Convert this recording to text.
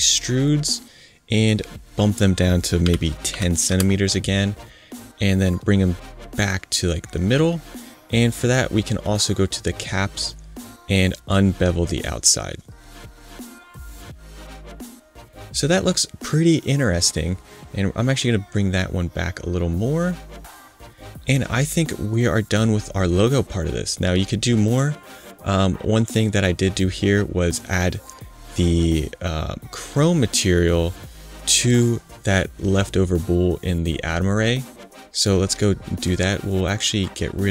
extrudes and bump them down to maybe 10 centimeters again, and then bring them back to like the middle. And for that, we can also go to the caps and unbevel the outside. So that looks pretty interesting, and I'm actually going to bring that one back a little more. And I think we are done with our logo part of this. Now you could do more. One thing that I did do here was add the chrome material to that leftover bool in the atom array. So let's go do that. We'll actually get rid